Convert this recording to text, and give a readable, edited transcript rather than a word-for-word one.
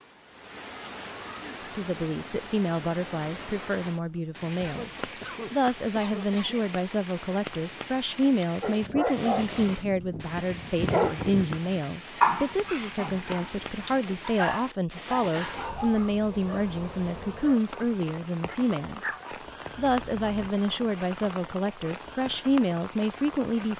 to the belief that female butterflies prefer the more beautiful males. Thus, as I have been assured by several collectors, fresh females may frequently be seen paired with battered, faded, or dingy males, but this is a circumstance which could hardly fail often to follow from the males emerging from their cocoons earlier than the females. Thus, as I have been assured by several collectors, fresh females may frequently be